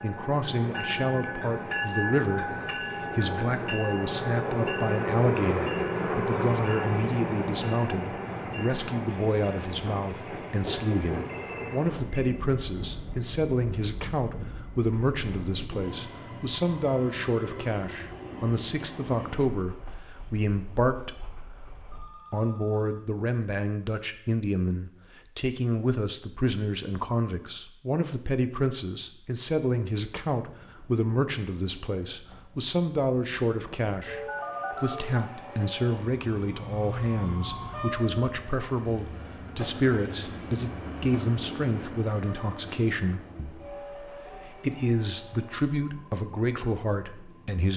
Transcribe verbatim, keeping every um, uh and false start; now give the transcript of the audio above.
In crossing a shallow part of the river, his black boy was snapped up by an alligator, but the governor immediately dismounted, rescued the boy out of his mouth, and slew him. One of the petty princes, in settling his account with a merchant of this place, was some dollars short of cash. On the sixth of October, we embarked on board the Rembang Dutch Indiaman, taking with us the prisoners and convicts. One of the petty princes, in settling his account with a merchant of this place, was some dollars short of cash. It was tapped and served regularly to all hands, which was much preferable to spirits, as it gave them strength without intoxication. It is the tribute of a grateful heart, and his